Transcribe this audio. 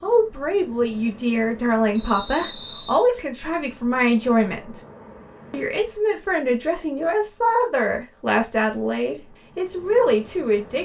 Oh, bravely, you dear, darling papa, always contriving for my enjoyment. Your intimate friend addressing you as father, laughed Adelaide. It's really too ridiculous.